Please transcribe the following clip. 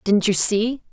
Didn't you see?